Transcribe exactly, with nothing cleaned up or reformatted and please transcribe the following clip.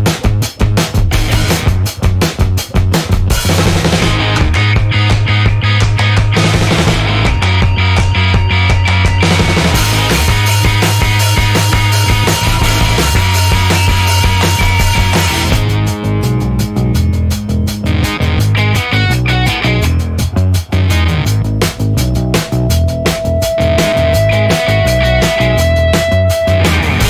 (no speech)